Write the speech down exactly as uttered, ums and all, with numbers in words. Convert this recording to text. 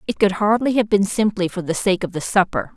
It could hardly have been simply for the sake of the supper.